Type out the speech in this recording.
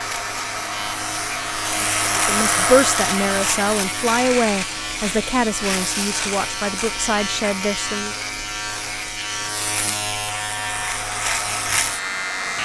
They must burst that narrow cell and fly away, as the caddisworms who used to watch by the brookside shed their sleep.